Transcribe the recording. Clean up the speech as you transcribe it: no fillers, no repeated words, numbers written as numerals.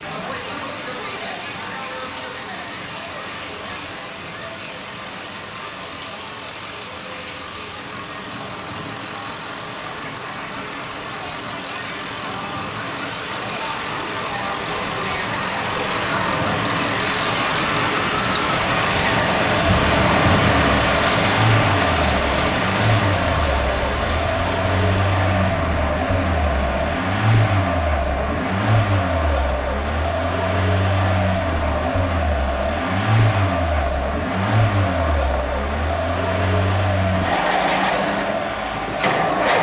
(no speech)